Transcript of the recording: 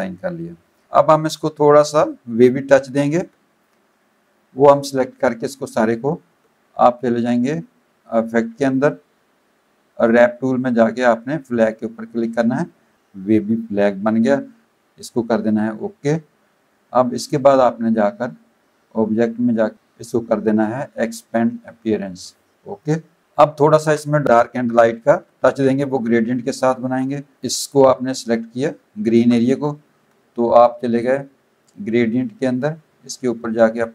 Sign कर लिया। अब हम इसको थोड़ा सा वेवी टच देंगे, वो हम सिलेक्ट करके इसको सारे को आप चले जाएंगे इफेक्ट के अंदर और रैप टूल में जाके आपने फ्लैग के ऊपर क्लिक करना है। वेवी फ्लैग बन गया, इसको कर देना है ओके। अब इसके बाद आपने जाकर ऑब्जेक्ट में जाकर इसको कर देना है एक्सपेंड अपीयरेंस ओके। अब थोड़ा सा इसमें डार्क एंड लाइट का टच देंगे, वो ग्रेडियंट के साथ बनाएंगे। इसको आपने सेलेक्ट किया ग्रीन एरिया को, तो आप चले गए ग्रेडियंट के अंदर, इसके ऊपर जाके आप